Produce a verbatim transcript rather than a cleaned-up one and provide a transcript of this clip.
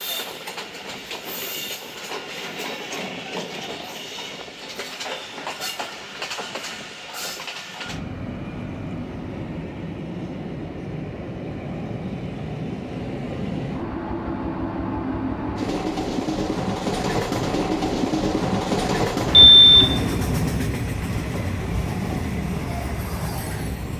(no speech)